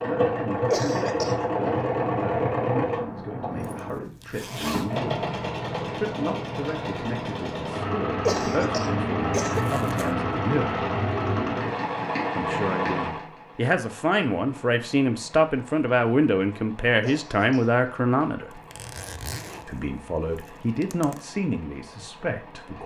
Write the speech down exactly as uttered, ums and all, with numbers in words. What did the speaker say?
It's going to make a hurried trip to the middle. Trip not directly connected with this. Other kinds of milk. I'm sure I do. He has a fine one, for I've seen him stop in front of our window and compare his time with our chronometer. To being followed, he did not seemingly suspect the